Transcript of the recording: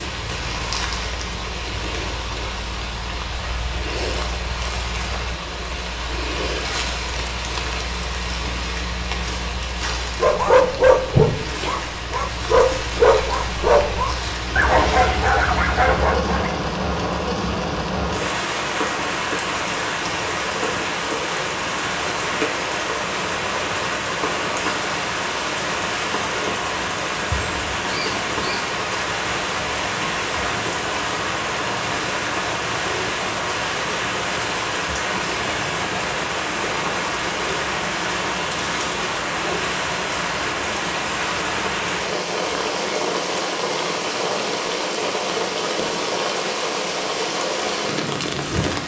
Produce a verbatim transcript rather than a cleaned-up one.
(no speech)